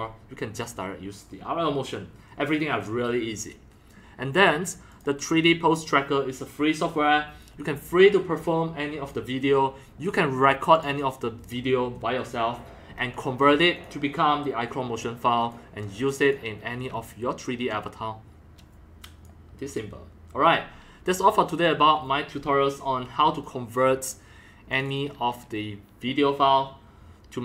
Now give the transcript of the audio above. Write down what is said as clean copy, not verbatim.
you can just directly use the RL Motion. Everything is really easy. And then the 3D Pose Tracker is a free software. You can free to perform any of the video. You can record any of the video by yourself and convert it to become the iClone Motion file and use it in any of your 3D avatar. This simple. Alright, that's all for today about my tutorials on how to convert any of the video file